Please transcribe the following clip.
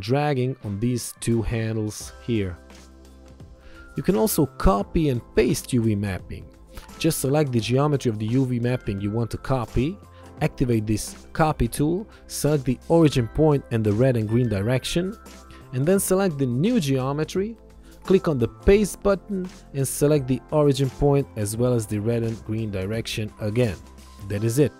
dragging on these two handles here. You can also copy and paste UV mapping. Just select the geometry of the UV mapping you want to copy, activate this copy tool, select the origin point and the red and green direction, and then select the new geometry, click on the paste button and select the origin point as well as the red and green direction again. That is it.